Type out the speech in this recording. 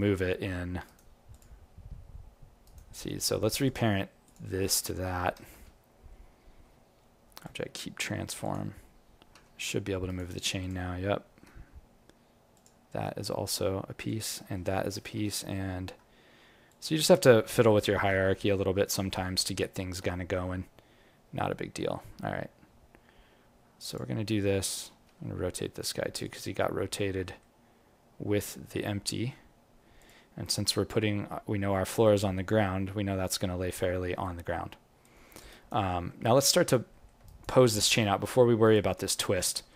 move it in. Let's see, so let's reparent this to that. Object keep transform. Should be able to move the chain now. Yep. That is also a piece, and that is a piece, and so you just have to fiddle with your hierarchy a little bit sometimes to get things kind of going. Not a big deal. All right. So we're going to do this. I'm going to rotate this guy too because he got rotated with the empty. And since we know our floor is on the ground, we know that's going to lay fairly on the ground. Now let's start to pose this chain out before we worry about this twist.